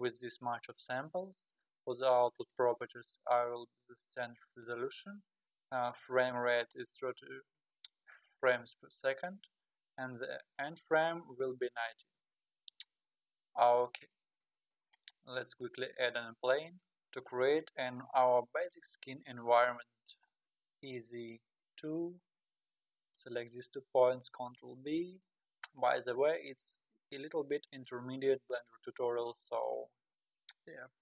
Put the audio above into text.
with this much of samples. For the output properties, I will use the standard resolution. Frame rate is 30 frames per second, and the end frame will be 90. Okay, let's quickly add a plane to create our basic skin environment. Easy to select these 2 points, Ctrl B. By the way, it's a little bit intermediate Blender tutorial, so yeah,